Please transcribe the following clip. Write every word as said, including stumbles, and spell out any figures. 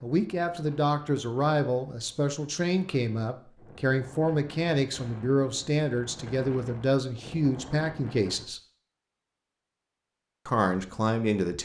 A week after the doctor's arrival, a special train came up, carrying four mechanics from the Bureau of Standards together with a dozen huge packing cases. Carnes climbed into the